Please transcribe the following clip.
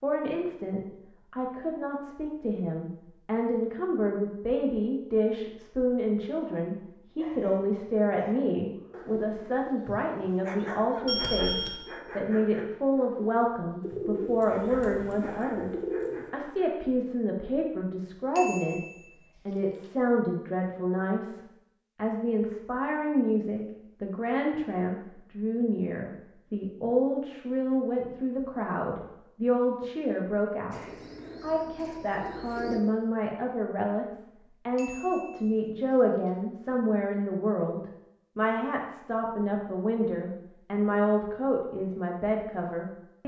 For an instant I could not speak to him, and encumbered with baby, dish, spoon, and children, he could only stare at me, with a sudden brightening of the altered face that made it full of welcome before a word was uttered. "I see a piece in the paper describing it, and it sounded dreadful nice." As the inspiring music, the grand tramp, drew near, the old shrill went through the crowd, the old cheer broke out. I kept that card among my other relics, and hoped to meet Joe again somewhere in the world. My hat's stoppin' up the winder, and my old coat is my bed cover.